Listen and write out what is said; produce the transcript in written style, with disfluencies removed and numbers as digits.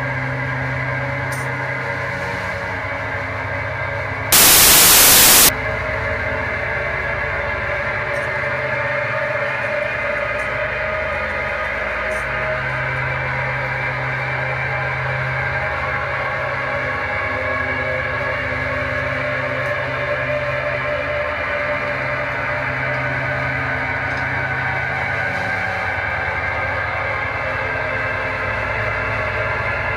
(no speech)